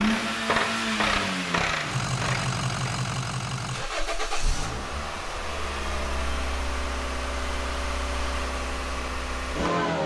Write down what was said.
(no speech)